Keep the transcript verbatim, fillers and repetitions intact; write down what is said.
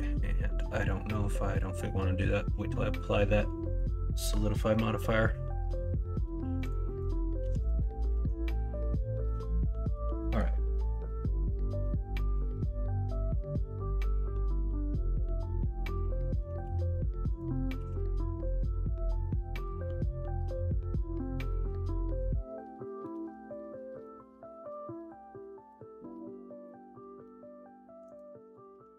and I don't know if I, I don't think I want to do that. Wait till I apply that solidify modifier. All right.